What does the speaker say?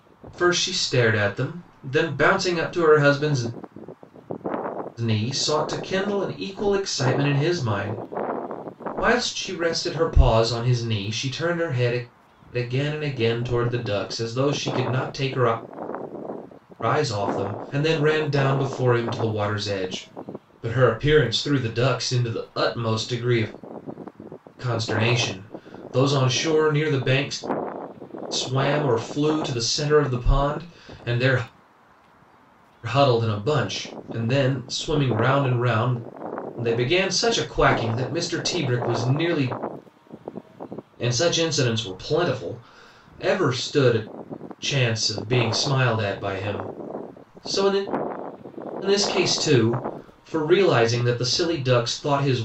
First she stared at them, then bouncing up to her husband's knee sought to kindle an equal excitement in his mind. Whilst she rested her paws on his knee she turned her head again and again toward the ducks, as though she could not take her eyes off them, and then ran down before him to the water's edge. But her appearance threw the ducks into the utmost degree of consternation. Those on shore near the banks swam or flew to the center of the pond, and there huddled in a bunch, and then, swimming round and round, they began such a quacking that Mr. Tebrick was nearly, and such incidents were plentiful, ever stood a chance of being smiled at by him. So in this case too, for realizing that the silly ducks thought his